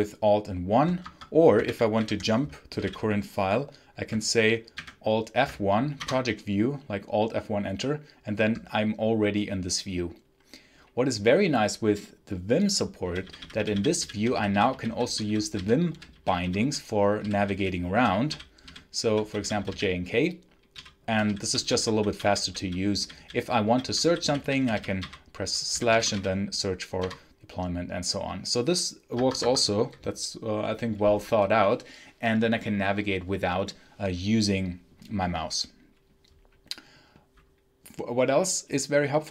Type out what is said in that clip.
with Alt and 1, or if I want to jump to the current file, I can say Alt F1 project view, like Alt F1 enter, and then I'm already in this view. What is very nice with the Vim support, that in this view I now can also use the Vim bindings for navigating around. So for example J and K, and this is just a little bit faster to use. If I want to search something, I can press / and then search for deployment and so on. So this works also, that's I think well thought out, and then I can navigate without using my mouse. What else is very helpful?